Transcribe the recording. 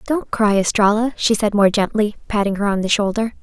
"Don't cry, Estrella," she said more gently, patting her on the shoulder.